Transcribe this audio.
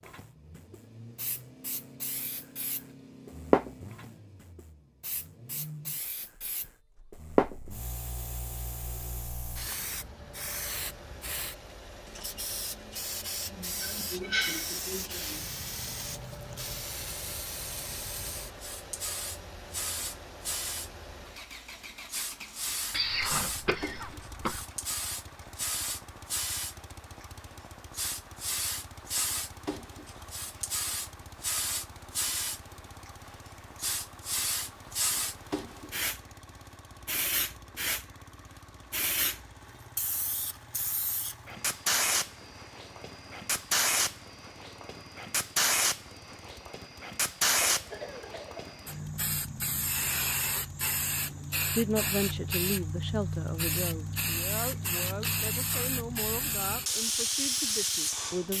Did not venture to leave the shelter of the grove. Well, better say no more of that and proceed to business. With the